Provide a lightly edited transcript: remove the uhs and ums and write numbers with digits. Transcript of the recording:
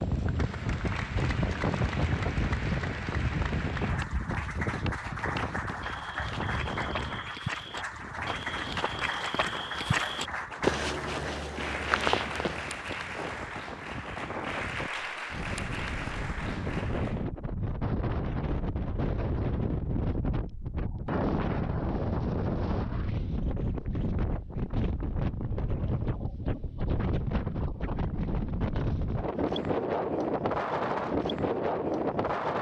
(no speech)